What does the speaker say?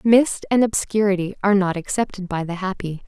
Mist and obscurity are not accepted by the happy.